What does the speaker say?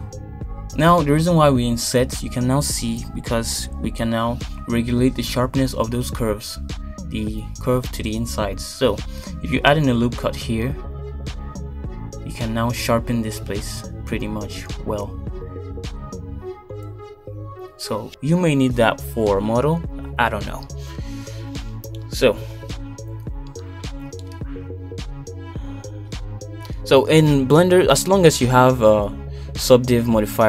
Now the reason why we inset, you can now see, because we can now regulate the sharpness of those curves, the curve to the insides. So if you add in a loop cut here, you can now sharpen this place pretty much well. So you may need that for a model, I don't know. So in Blender, as long as you have a subdiv modifier